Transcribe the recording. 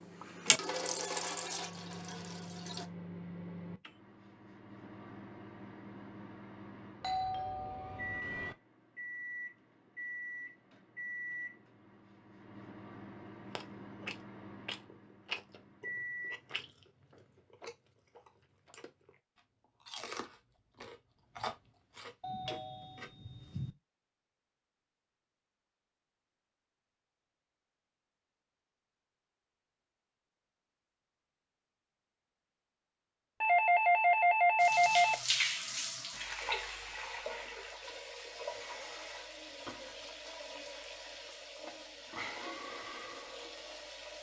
(no speech)